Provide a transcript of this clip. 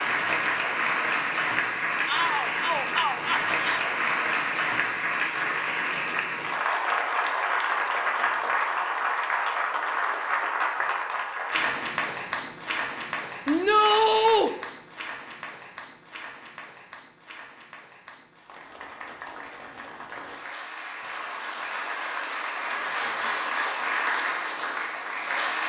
No!